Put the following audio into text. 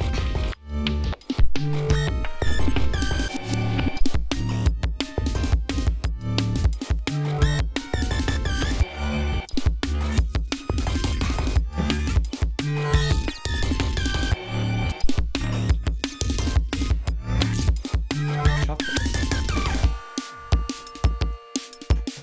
(no speech)